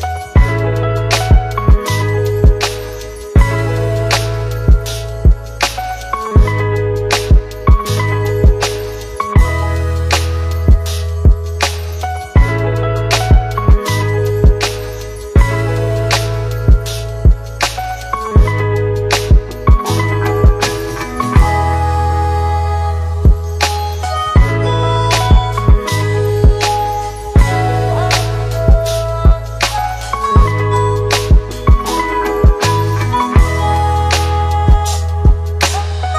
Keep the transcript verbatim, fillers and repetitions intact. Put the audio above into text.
(no speech)